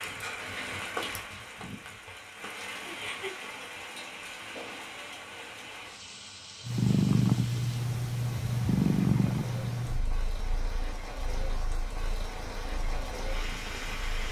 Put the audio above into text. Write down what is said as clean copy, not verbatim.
(no speech)